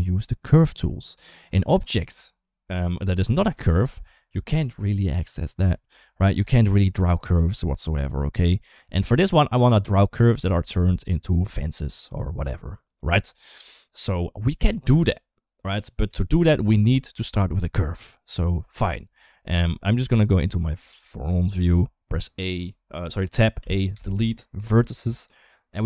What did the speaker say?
use the curve tools. In objects that is not a curve, you can't really access that, right? You can't really draw curves whatsoever, okay? And for this one, I want to draw curves that are turned into fences or whatever, right? So we can do that, right? But to do that, we need to start with a curve. So fine. I'm just gonna go into my front view, press Tab A, delete vertices,